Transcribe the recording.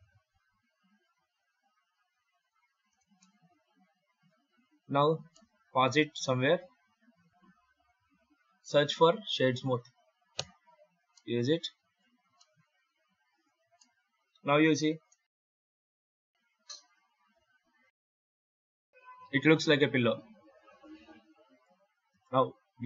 Now pause it somewhere. Search for shade smooth. Use it. Now you see it looks like a pillow. Now